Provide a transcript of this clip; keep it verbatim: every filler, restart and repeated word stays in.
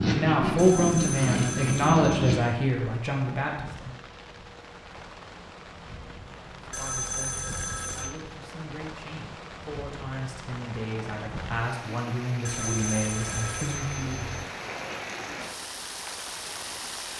now full grown to man, acknowledged as I hear, like John the Baptist. I look for some great change. Four times ten days I have passed wandering this woody maze and